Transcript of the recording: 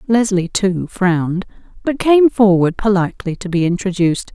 Leslie too frowned, but came forward politely to be introduced.